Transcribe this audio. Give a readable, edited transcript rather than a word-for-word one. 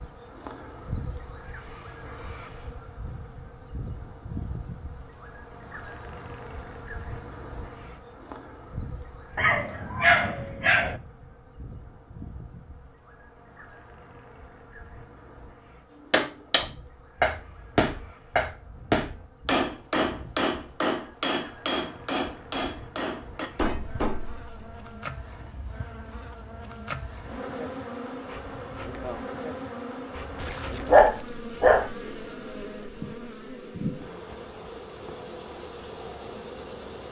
(no speech)